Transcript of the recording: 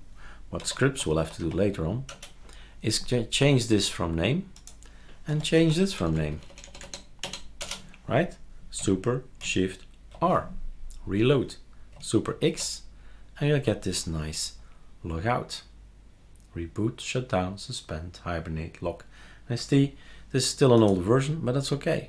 what scripts will have to do later on, is change this from name and change this from name. Right? Super Shift R. Reload. Super X. And you'll get this nice logout. Reboot, shut down, suspend, hibernate, lock, ST. This is still an old version, but that's okay.